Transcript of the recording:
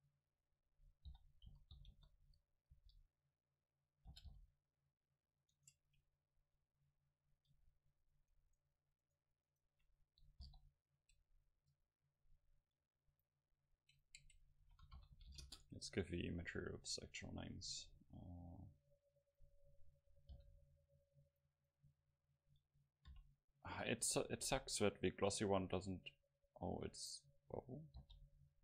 Let's give the materials actual names. It sucks that the glossy one doesn't. Oh, it's. Oh.